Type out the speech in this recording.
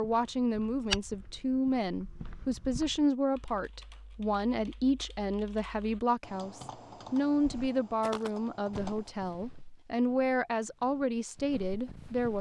watching the movements of two men, whose positions were apart, one at each end of the heavy blockhouse, known to be the bar room of the hotel, and where, as already stated, there was